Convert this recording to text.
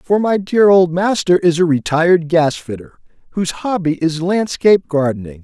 For my dear old master is a retired gasfitter, whose hobby is landscape gardening.